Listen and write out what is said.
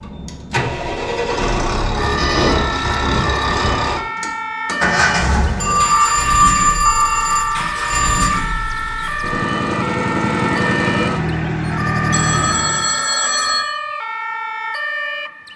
(no speech)